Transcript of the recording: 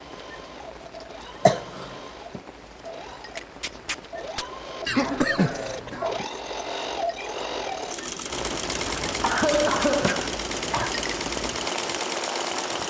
(no speech)